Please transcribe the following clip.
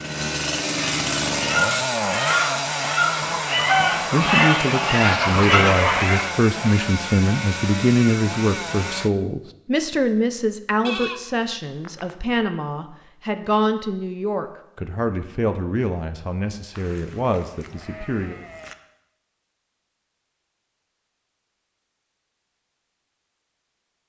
Worship me to look back in later life to this first mission sermon as the beginning of his work for souls. Mr. and Mrs. Albert Sessions of Panama had gone to New York. Could hardly fail to realize how necessary it was that the superior